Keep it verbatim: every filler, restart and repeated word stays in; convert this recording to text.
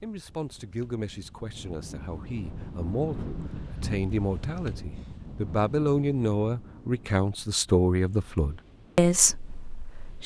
In response to Gilgamesh's question as to how he, a mortal, attained immortality, the Babylonian Noah recounts the story of the flood. Is